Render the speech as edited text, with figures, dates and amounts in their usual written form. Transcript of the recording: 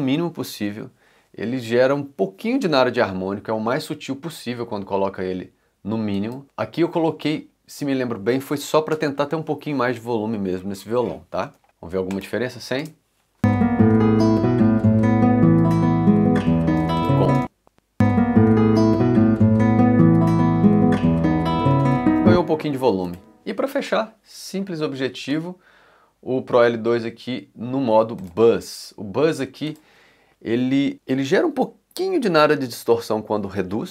o mínimo possível. Ele gera um pouquinho de nada de harmônico, é o mais sutil possível quando coloca ele no mínimo. Aqui eu coloquei, se me lembro bem, foi só para tentar ter um pouquinho mais de volume mesmo nesse violão, tá? Vamos ver alguma diferença sem? Ganhou um pouquinho de volume. E para fechar, simples objetivo, o Pro L2 aqui no modo Buzz. O Buzz aqui, ele gera um pouquinho de nada de distorção quando reduz,